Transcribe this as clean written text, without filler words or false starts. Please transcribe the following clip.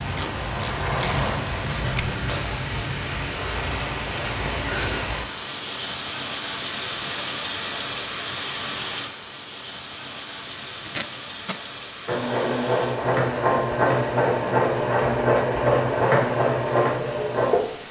(no speech)